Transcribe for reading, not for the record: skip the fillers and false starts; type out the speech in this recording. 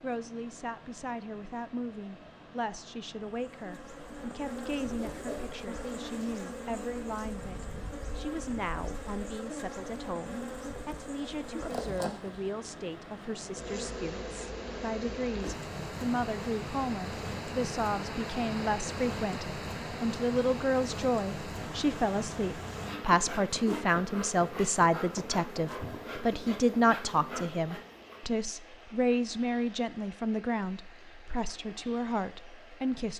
Rosalie sat beside her without moving, lest she should awake her, and kept gazing at her picture as she knew every line of it. She was now, on being settled at home, at leisure to observe the real state of her sister's spirits. By degrees, the mother grew calmer, the sobs became less frequent, and to the little girl's joy, she fell asleep. Passepartout found himself beside the detective, but he did not talk to him. Tis raised Mary gently from the ground, pressed her to her heart, and kissed